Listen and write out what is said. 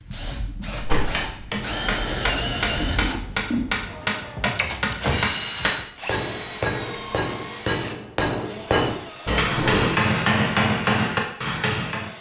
(no speech)